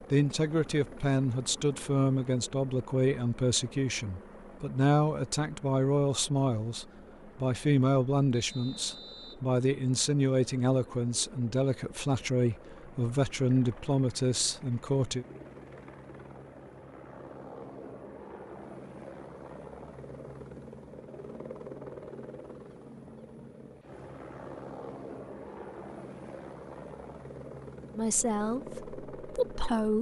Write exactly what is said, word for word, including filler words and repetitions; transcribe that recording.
The integrity of Penn had stood firm against obloquy and persecution, but now attacked by royal smiles, by female blandishments, by the insinuating eloquence and delicate flattery of veteran diplomatists and courtiers. Myself, the Pope,